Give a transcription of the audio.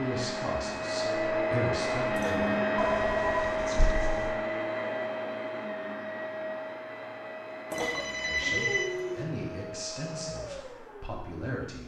costs any extensive popularity.